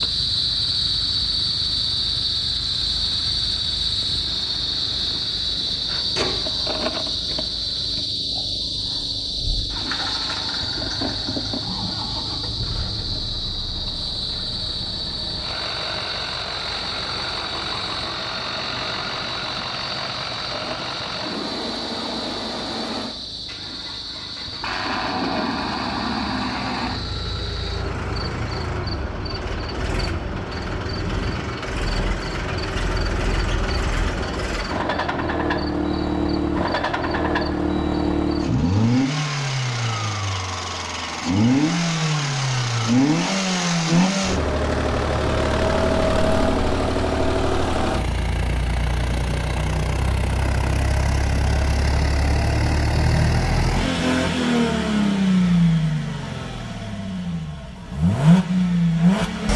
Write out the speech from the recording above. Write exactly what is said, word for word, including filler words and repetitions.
(no speech)